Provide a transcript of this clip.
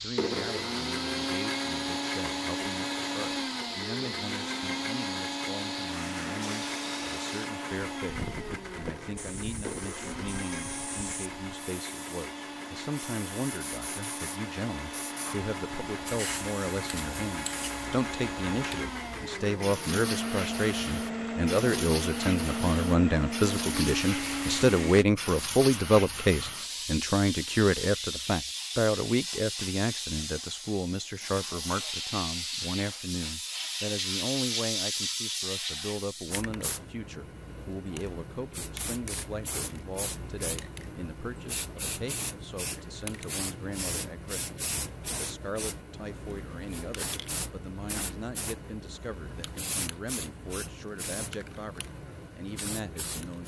community outreach engaged in a big show, helping with the first. The young inventors think anyone that's fallen to line and members of a certain fair faith, and I think I need not mention any names to indicate whose face is worse. I sometimes wonder, Doctor, that you gentlemen, who have the public health more or less in your hands, don't take the initiative to stave off nervous prostration and other ills attendant upon a run-down physical condition instead of waiting for a fully developed case and trying to cure it after the fact. About a week after the accident at the school, Mr. Sharper remarked to Tom one afternoon, "That is the only way I can see for us to build up a woman of the future who will be able to cope with the strenuous life that's involved today in the purchase of a cake of soap to send to one's grandmother at Christmas. The scarlet, typhoid, or any other, but the mind has not yet been discovered that can find a remedy for it short of abject poverty, and even that has been known